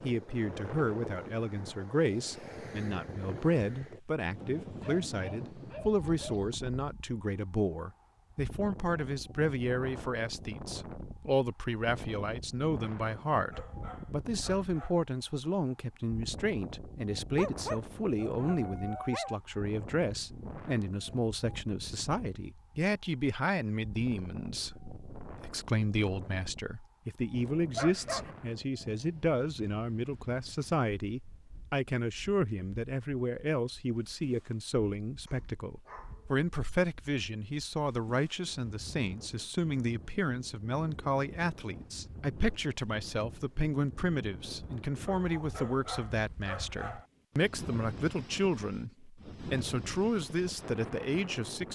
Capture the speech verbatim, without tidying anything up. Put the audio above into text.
He appeared to her without elegance or grace, and not well-bred, but active, clear-sighted, full of resource, and not too great a bore. They form part of his breviary for aesthetes. All the pre-Raphaelites know them by heart. But this self-importance was long kept in restraint, and displayed itself fully only with increased luxury of dress, and in a small section of society. "Yet ye behind me, demons!" exclaimed the old master. "If the evil exists, as he says it does, in our middle-class society, I can assure him that everywhere else he would see a consoling spectacle." For in prophetic vision he saw the righteous and the saints assuming the appearance of melancholy athletes. I picture to myself the Penguin Primitives, in conformity with the works of that master. "Makes them like little children. And so true is this that at the age of six